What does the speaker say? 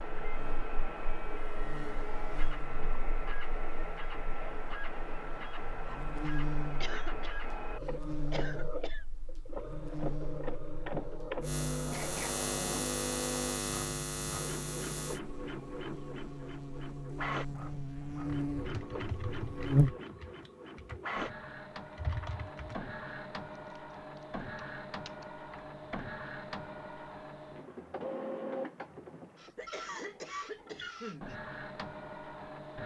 (no speech)